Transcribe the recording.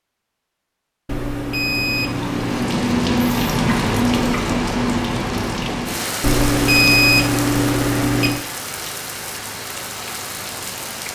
(no speech)